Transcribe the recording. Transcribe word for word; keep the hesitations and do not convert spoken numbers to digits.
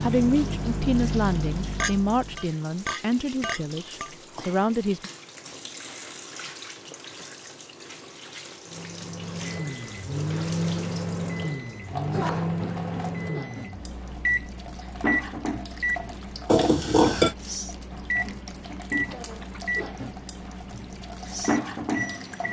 Having reached Utina's landing, they marched inland, entered his village, surrounded his...